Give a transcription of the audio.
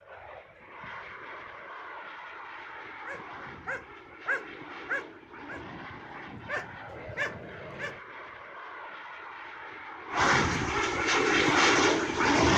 (no speech)